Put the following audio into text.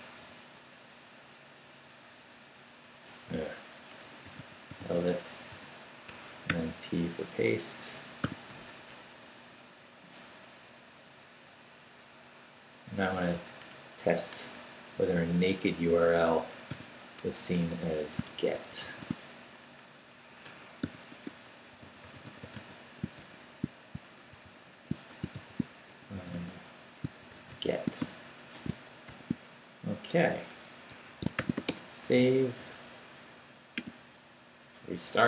elif, and then P for paste. Now I want to test whether a naked URL is seen as get. Get. Okay. Save. Restart.